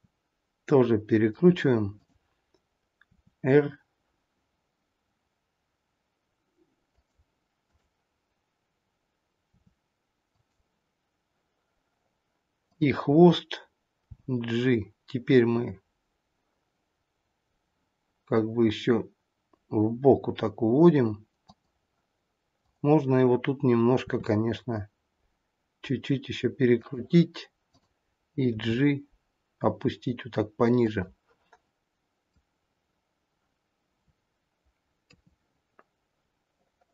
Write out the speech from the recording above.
тоже перекручиваем. R. И хвост G. Теперь мы как бы еще в боку так уводим. Можно его тут немножко, конечно, чуть-чуть еще перекрутить. И G опустить вот так пониже.